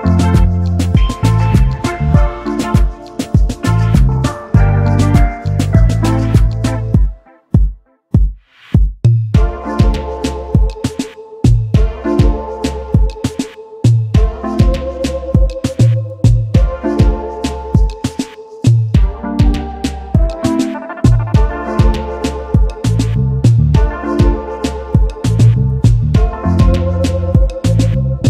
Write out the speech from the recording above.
(no speech)